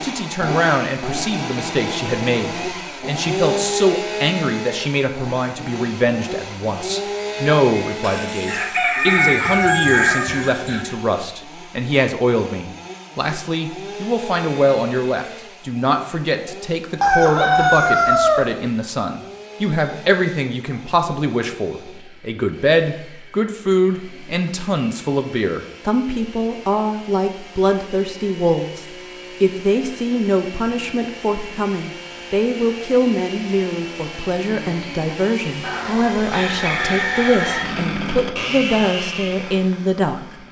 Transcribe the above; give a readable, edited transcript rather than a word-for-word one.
Tsutsi turned round and perceived the mistake she had made, and she felt so angry that she made up her mind to be revenged at once. "No," replied the gate, "it is 100 years since you left me to rust, and he has oiled me. Lastly, you will find a well on your left. Do not forget to take the cord of the bucket and spread it in the sun. You have everything you can possibly wish for: a good bed, good food, and tons full of beer." Some people are like bloodthirsty wolves. If they see no punishment forthcoming, they will kill men merely for pleasure and diversion. However, I shall take the risk and put the barrister in the dock.